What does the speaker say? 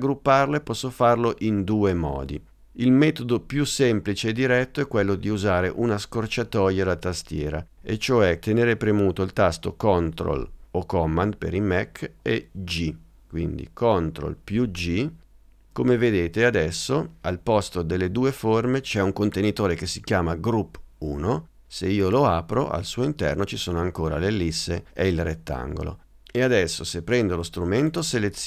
Grupparle posso farlo in due modi. Il metodo più semplice e diretto è quello di usare una scorciatoia alla tastiera, e cioè tenere premuto il tasto CTRL o Command per i Mac e G. Quindi CTRL più G. Come vedete adesso al posto delle due forme c'è un contenitore che si chiama Group 1. Se io lo apro, al suo interno ci sono ancora l'ellisse e il rettangolo. E adesso se prendo lo strumento seleziono